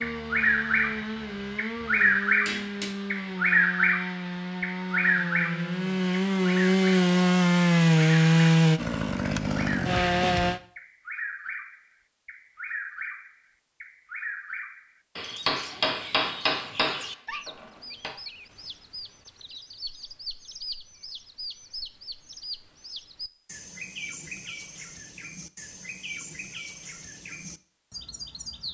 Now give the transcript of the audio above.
(no speech)